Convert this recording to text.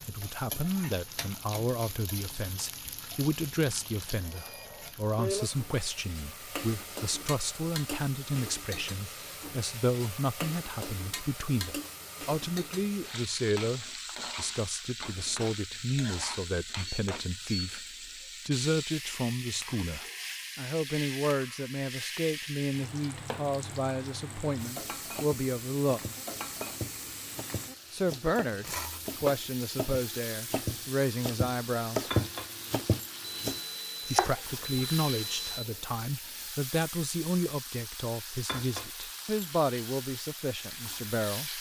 It would happen that an hour after the offense, he would address the offender or answer some question with as trustful and candid an expression as though nothing had happened between them. Ultimately, the sailor, disgusted with the sordid meanness of that impenitent thief, deserted from the schooner. I hope any words that may have escaped me in the heat caused by a disappointment will be overlooked. Sir Bernard? Questioned the supposed heir, raising his eyebrows. He practically acknowledged at the time that was the only object of his visit. His body will be sufficient, Mr. Barrow.